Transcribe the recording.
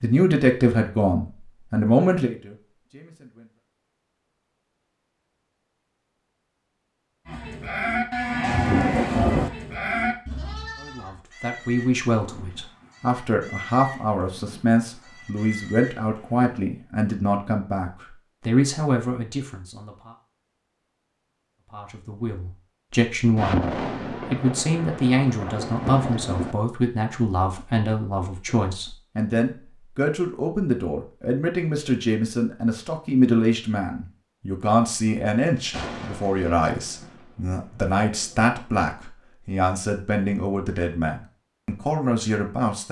The new detective had gone, and a moment later, Jameson went. Loved that we wish well to it. After a half-hour of suspense, Louise went out quietly and did not come back. There is, however, a difference on the part of the will. Objection 1. It would seem that the angel does not love himself both with natural love and a love of choice. And then Gertrude opened the door, admitting Mr. Jameson and a stocky middle-aged man. You can't see an inch before your eyes. The night's that black, he answered, bending over the dead man. In corners hereabouts